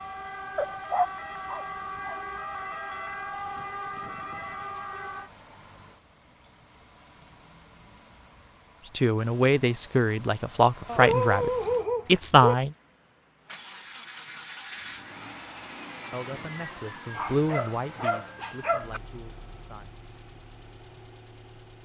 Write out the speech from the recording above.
And away they scurried like a flock of frightened rabbits. It's 9. Held up a necklace of blue and white beads that glistened like jewels in the sun.